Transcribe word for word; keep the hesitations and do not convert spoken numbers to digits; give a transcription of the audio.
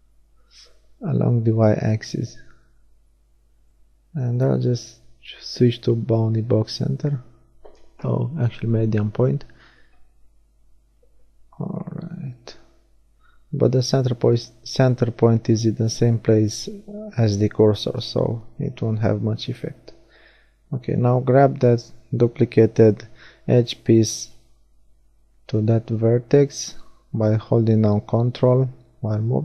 along the y-axis, and I'll just switch to bounding box center. Oh, actually median point. Alright, but the center point center point is in the same place as the cursor, so it won't have much effect. Okay, now grab that duplicated edge piece to that vertex by holding down Control while moving.